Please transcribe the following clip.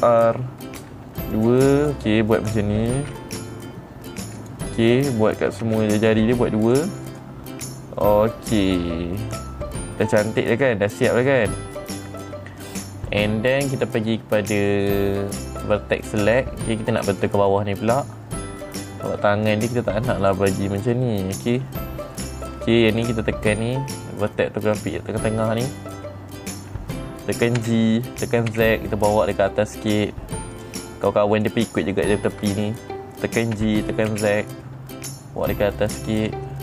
R2. Okay, buat macam ni. Okay, buat kat semua jari dia, buat 2. Okay, dah cantik dah kan, dah siap dah kan. And then kita pergi kepada vertex select. Okay, kita nak betul ke bawah ni pula. Kalau tangan dia kita tak nak lah bagi macam ni. Okay, okay, yang ni kita tekan ni, vertex tu grafik tekan tengah ni, tekan G, tekan Z, kita bawa dia ke atas sikit. Kawan-kawan dia ikut juga dia tepi ni. Tekan G, tekan Z, bawa dia ke atas sikit.